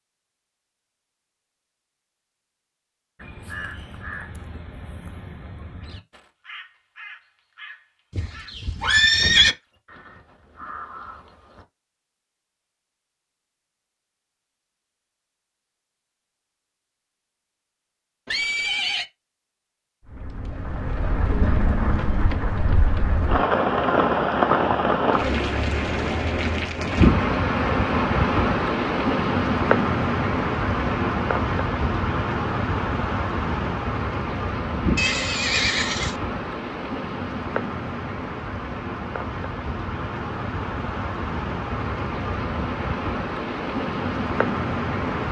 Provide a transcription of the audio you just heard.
(no speech)